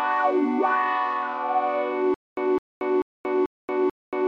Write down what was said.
(no speech)